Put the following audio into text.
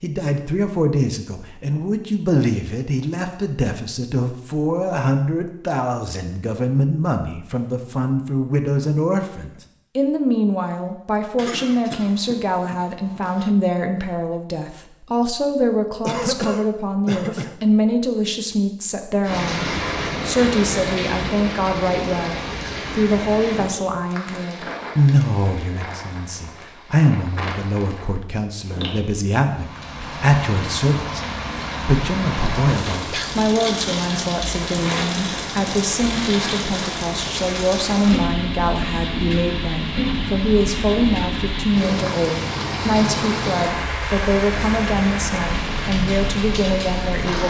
He died 3 or 4 days ago, and would you believe it, he left a deficit of $400,000 government money from the Fund for Widows and Orphans." In the meanwhile, by fortune there came Sir Galahad, and found him there in peril of death. Also there were cloths covered upon the earth, and many delicious meats set thereon. "Certes," said he, "I thank God right well. Through the holy vessel I am healed." "No, your Excellency, I am only the lower court councillor Lebeziatnik, at your service. But General Pervoyedov—" "My lord," Sir Launcelot said Dinadan, "at this same feast of Pentecost shall your son and mine, Galahad, be made knight, for he is fully now 15 years old. Knights be fled, but they will come again this night, and here to begin again their evil